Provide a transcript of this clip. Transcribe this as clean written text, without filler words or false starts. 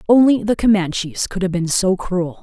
Only the Comanches could have been so cruel.